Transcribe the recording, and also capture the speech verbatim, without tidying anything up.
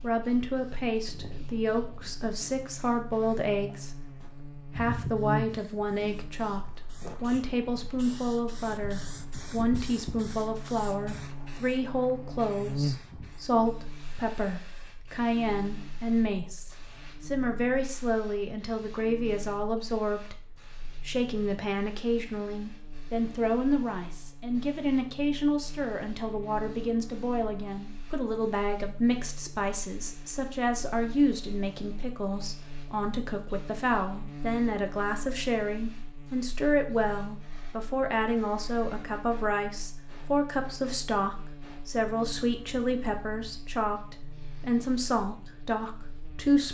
Rub into a paste the yolks of six hard-boiled eggs, half the white of one egg chopped, one tablespoonful of butter, one teaspoonful of flour, three whole cloves, salt, pepper, cayenne and mace. Simmer very slowly until the gravy is all absorbed, shaking the pan occasionally. Then throw in the rice and give it an occasional stir until the water begins to boil again. Put a little bag of mixed spices, such as are used in making pickles, on to cook with the fowl. Then add a glass of sherry and stir it well, before adding also a cup of rice, four cups of stock, several sweet chili peppers chopped, and some salt. Stock, two